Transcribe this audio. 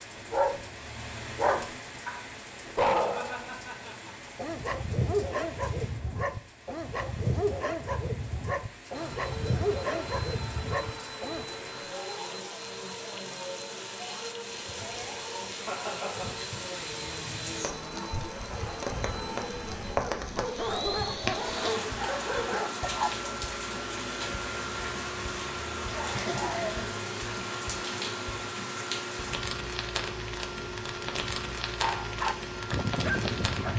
(no speech)